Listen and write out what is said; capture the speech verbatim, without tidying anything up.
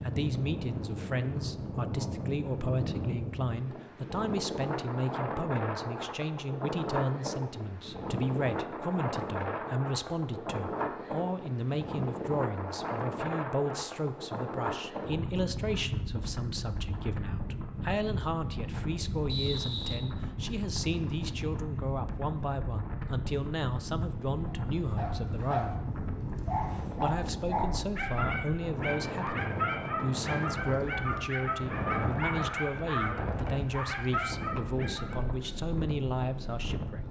At these meetings of friends, artistically or poetically inclined, the time is spent in making poems and exchanging witty turn sentiments, to be read, commented on, and responded to, or in the making of drawings with a few bold strokes of the brush, in illustrations of some subject given out. Hale and hearty at threescore years and ten, she has seen these children grow up one by one, until now some have gone to new homes of their own. But I have spoken so far only of those happy women whose sons grow to maturity, who have managed to evade the dangerous reefs of divorce upon which so many lives are shipwrecked.